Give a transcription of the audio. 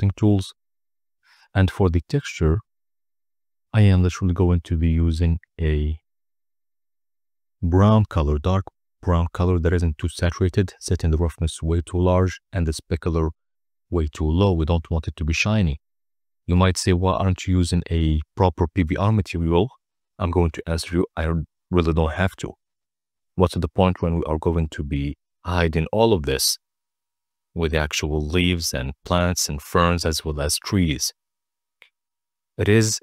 sculpting tools. And for the texture, I am literally going to be using a brown color, dark brown color that isn't too saturated, setting the roughness way too large and the specular way too low. We don't want it to be shiny. You might say, why aren't you using a proper PBR material? I'm going to answer you, I really don't have to. What's the point when we are going to be hiding all of this with the actual leaves and plants and ferns as well as trees? It is